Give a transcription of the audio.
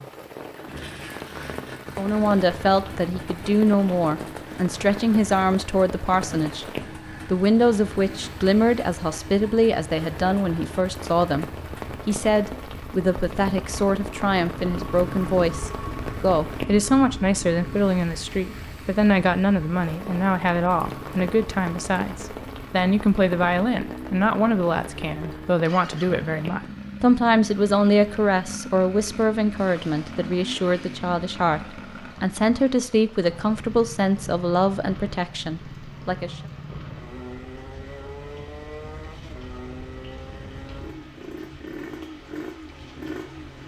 Onawandah felt that he could do no more, and stretching his arms toward the parsonage, the windows of which glimmered as hospitably as they had done when he first saw them, he said, with a pathetic sort of triumph in his broken voice, "Go. It is so much nicer than fiddling in the street. But then I got none of the money, and now I have it all, and a good time besides. Then you can play the violin, and not one of the lads can, though they want to do it very much." Sometimes it was only a caress or a whisper of encouragement that reassured the childish heart, and sent her to sleep with a comfortable sense of love and protection, like a